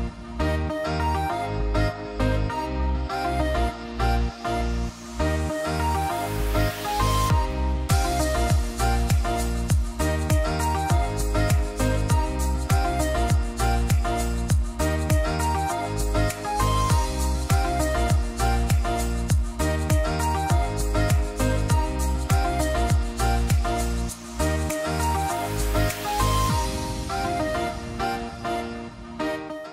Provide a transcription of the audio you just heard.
(no speech)